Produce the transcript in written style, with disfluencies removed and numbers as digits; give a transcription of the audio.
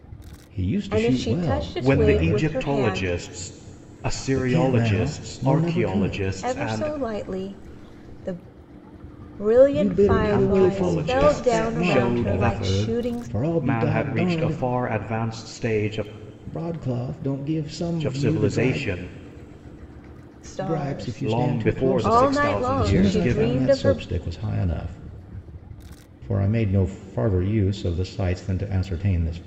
He used to shoot well. When the Egyptologists, Assyriologists, archaeologists, and so lightly, the brilliant fireflies fell down around her like shooting stars. Man had reached a far advanced stage of civilization. Long before the 6,000 years given. That soapstick was high enough, for I made no farther use of the sights than to ascertain this